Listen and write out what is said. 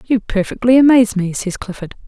"You perfectly amaze me," says Clifford.